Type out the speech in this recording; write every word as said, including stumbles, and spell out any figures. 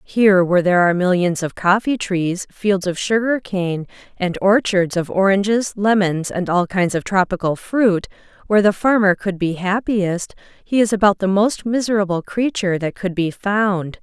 Here, where there are millions of coffee trees, fields of sugar cane, and orchards of oranges, lemons, and all kinds of tropical fruit, where the farmer could be happiest, he is about the most miserable creature that could be found.